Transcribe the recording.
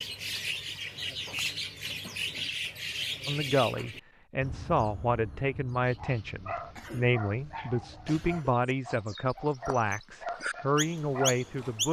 on the gully and saw what had taken my attention, namely, the stooping bodies of a couple of blacks hurrying away through the